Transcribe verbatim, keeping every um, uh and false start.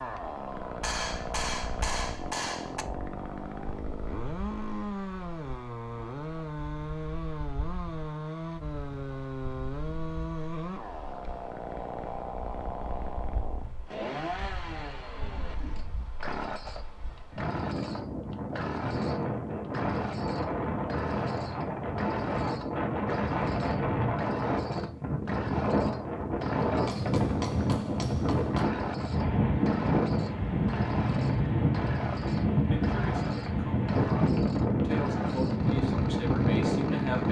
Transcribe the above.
Tails and floating pieces, which they were based, seem to have